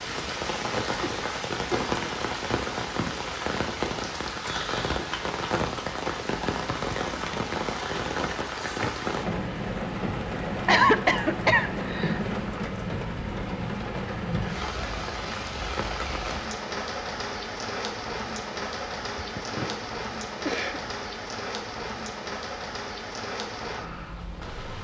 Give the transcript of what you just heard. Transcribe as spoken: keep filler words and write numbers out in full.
(no speech)